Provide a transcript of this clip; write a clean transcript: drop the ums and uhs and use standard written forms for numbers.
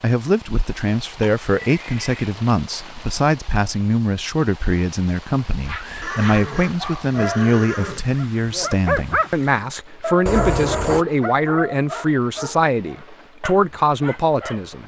I have lived with the tramps there for 8 consecutive months, besides passing numerous shorter periods in their company, and my acquaintance with them is nearly of 10 years standing. Mask for an impetus toward a wider and freer society, toward cosmopolitanism.